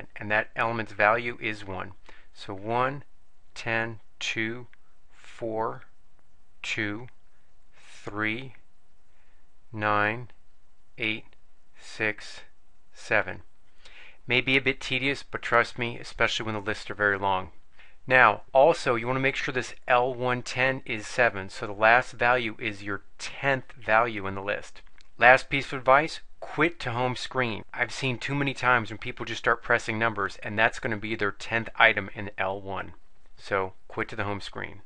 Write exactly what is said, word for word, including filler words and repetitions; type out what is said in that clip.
and that element's value is one. So one, ten, two, four, two, three, nine, eight, six, seven. May be a bit tedious, but trust me, especially when the lists are very long. Now, also, you want to make sure this L one ten is seven, so the last value is your tenth value in the list. Last piece of advice, quit to home screen. I've seen too many times when people just start pressing numbers, and that's going to be their tenth item in L one. So, quit to the home screen.